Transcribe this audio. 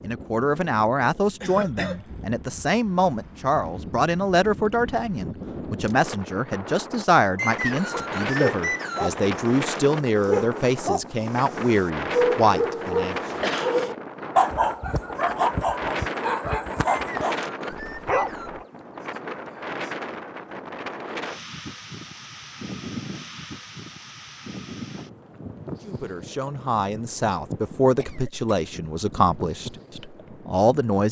In a quarter of an hour Athos joined them, and at the same moment Charles brought in a letter for D'Artagnan, which a messenger had just desired might be instantly delivered. As they drew still nearer, their faces came out weary, white, and anxious. Jupiter shone high in the south before the capitulation was accomplished. All the noise